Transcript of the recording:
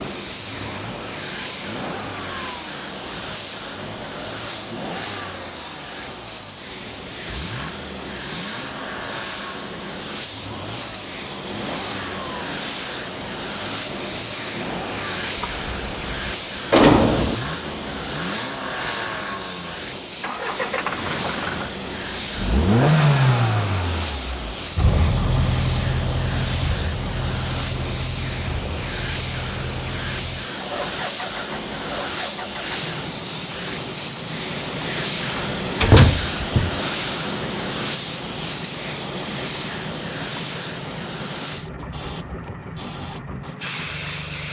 (no speech)